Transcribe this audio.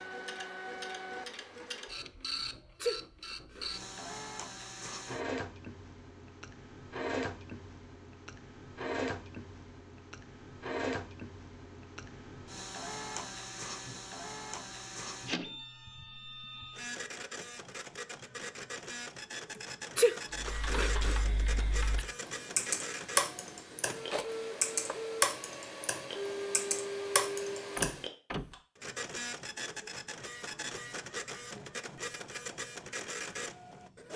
(no speech)